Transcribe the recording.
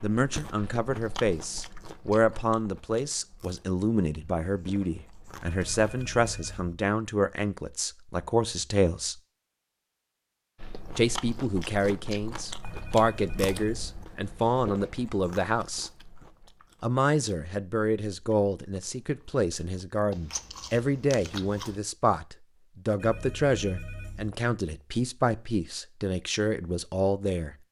The merchant uncovered her face, whereupon the place was illuminated by her beauty, and her 7 tresses hung down to her anklets like horses' tails. Chase people who carry canes, bark at beggars, and fawn on the people of the house. A miser had buried his gold in a secret place in his garden. Every day he went to this spot, dug up the treasure, and counted it piece by piece to make sure it was all there.